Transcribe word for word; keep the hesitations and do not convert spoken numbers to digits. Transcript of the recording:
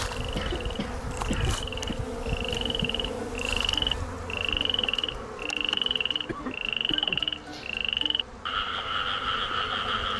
(no speech)